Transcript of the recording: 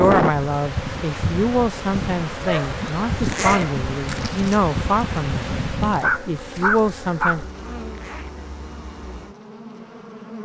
Sure, my love, if you will sometimes think, not despondently, no, far from it, but if you will sometimes